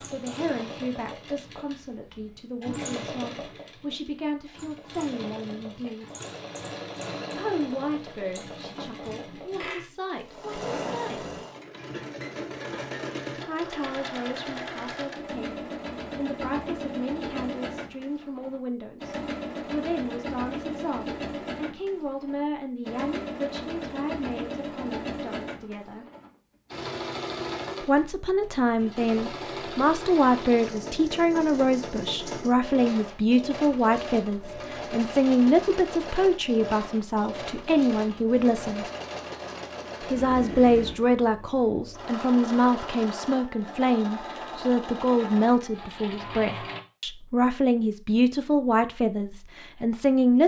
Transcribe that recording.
But the heron flew back disconsolately to the watery swamp, where she began to feel very lonely indeed. "Oh, Whitebird," she chuckled, "what a sight! What a sight!" High towers rose from the castle of the king, and the brightness of many candles streamed from all the windows. Within was dance and song, and King Waldemar and the young, richly clad maids of Holland danced together. Once upon a time, then, Master Whitebird was teetering on a rose bush, ruffling his beautiful white feathers, and singing little bits of poetry about himself to anyone who would listen. His eyes blazed red like coals, and from his mouth came smoke and flame, so that the gold melted before his breath. Ruffling his beautiful white feathers, and singing